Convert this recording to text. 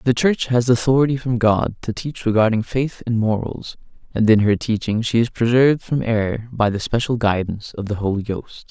The Church has authority from God to teach regarding faith and morals, and in her teaching she is preserved from error by the special guidance of the Holy Ghost.